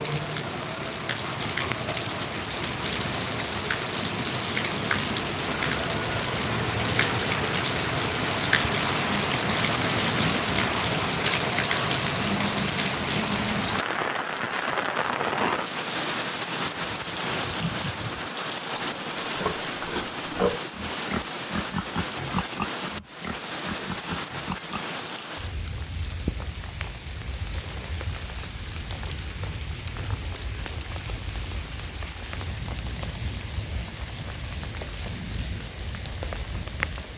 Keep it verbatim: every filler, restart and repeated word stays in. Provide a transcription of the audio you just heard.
(no speech)